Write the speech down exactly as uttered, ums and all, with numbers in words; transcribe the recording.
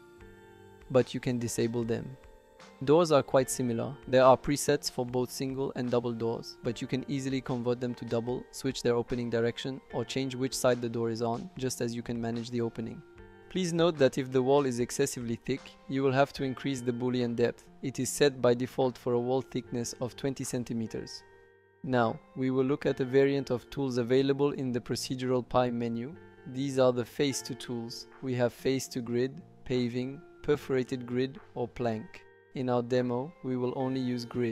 but you can disable them. Doors are quite similar. There are presets for both single and double doors, but you can easily convert them to double, switch their opening direction, or change which side the door is on, just as you can manage the opening. Please note that if the wall is excessively thick, you will have to increase the Boolean depth. It is set by default for a wall thickness of twenty centimeters. Now, we will look at a variant of tools available in the Procedural Pie menu. These are the Face to tools. We have Face to Grid, Paving, Perforated Grid, or Plank. In our demo, we will only use Grid.